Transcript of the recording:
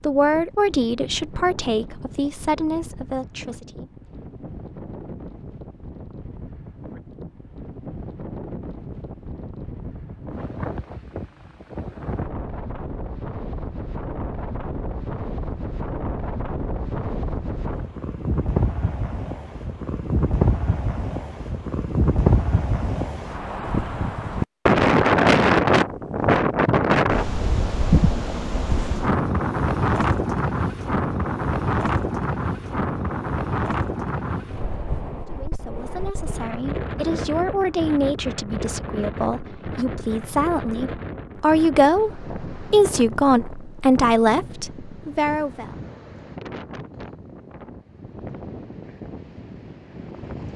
The word or deed should partake of the suddenness of electricity. It is your ordained nature to be disagreeable. You plead silently. Are you go? Is you gone? And I left? Verovel.